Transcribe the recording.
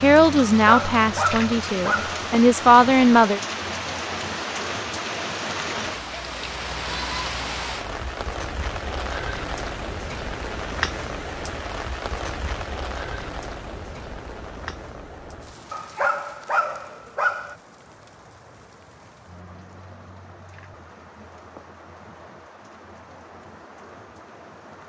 Harold was now past 22, and his father and mother